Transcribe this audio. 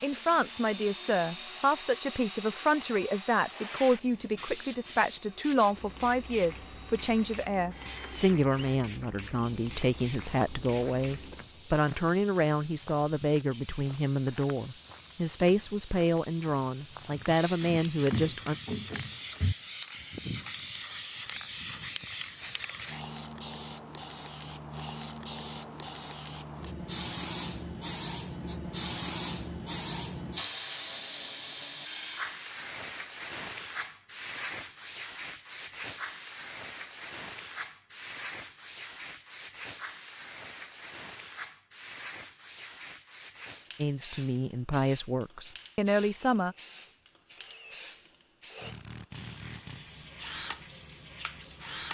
In France, my dear sir, half such a piece of effrontery as that would cause you to be quickly dispatched to Toulon for 5 years for change of air. Singular man, muttered Gondy, taking his hat to go away. But on turning around he saw the beggar between him and the door. His face was pale and drawn, like that of a man who had just to me in pious works. In early summer,